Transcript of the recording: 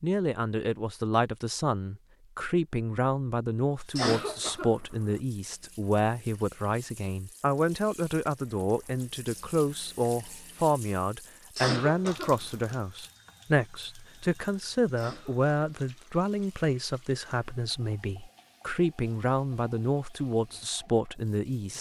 Nearly under it was the light of the sun, creeping round by the north towards the spot in the east, where he would rise again. I went out at the other door into the close or farmyard, and ran across to the house. Next, to consider where the dwelling place of this happiness may be, creeping round by the north towards the spot in the east,